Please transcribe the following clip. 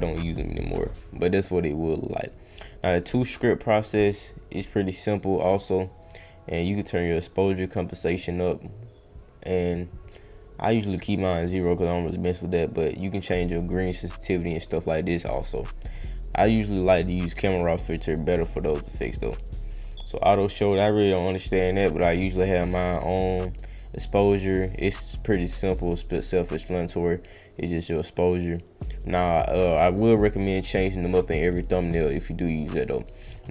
don't use them anymore, but that's what it will look like. Now the 2-script process is pretty simple also, and you can turn your exposure compensation up, and I usually keep mine 0 because I don't really mess with that, but you can change your green sensitivity and stuff like this also. I usually like to use camera raw filter better for those effects though. So auto show, I really don't understand that, but I usually have mine on. Exposure, it's pretty simple, self-explanatory. It's just your exposure. Now I will recommend changing them up in every thumbnail if you do use that though.